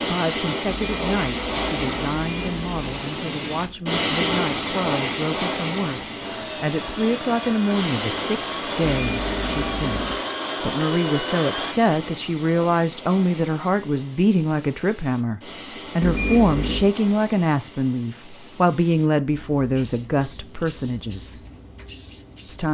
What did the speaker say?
5 consecutive nights she designed and modeled until the watchman's midnight cry drove her from work, and at 3 o'clock in the morning of the 6th day she finished. But Marie was so upset that she realized only that her heart was beating like a trip hammer, and her form shaking like an aspen leaf, while being led before those august personages.